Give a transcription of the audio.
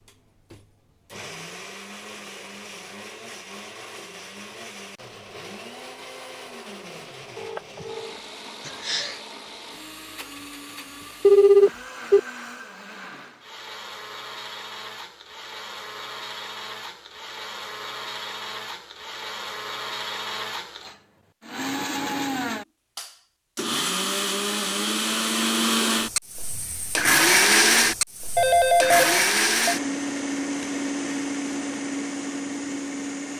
(no speech)